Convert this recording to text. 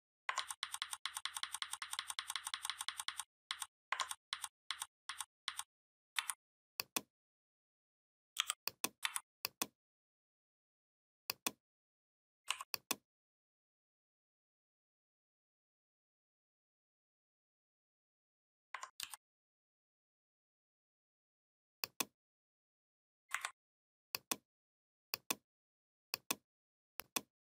(no speech)